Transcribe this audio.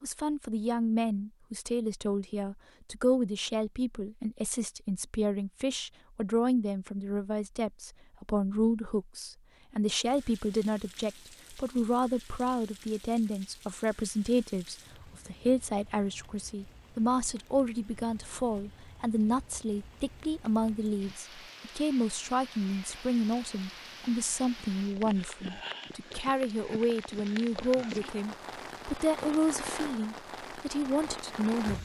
was fun for the young men whose tale is told here to go with the shell people and assist in spearing fish or drawing them from the river's depths upon rude hooks. And the shell people did not object, but were rather proud of the attendance of representatives of the hillside aristocracy. The mast had already begun to fall, and the nuts lay thickly among the leaves. It came most strikingly in spring and autumn, and was something wonderful to carry her away to a new home with him. But there arose a feeling that he wanted to know her